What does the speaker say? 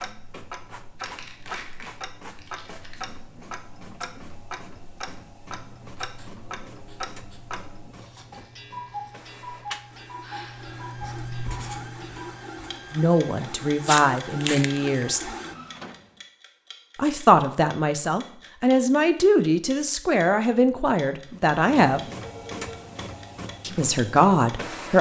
No one to revive in many years. I've thought of that myself, and as my duty to the square I have inquired. That I have. He was her god, her